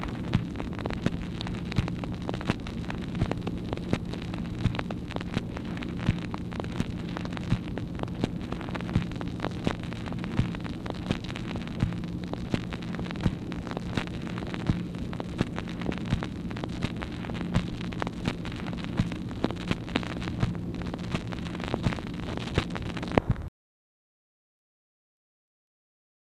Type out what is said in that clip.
(no speech)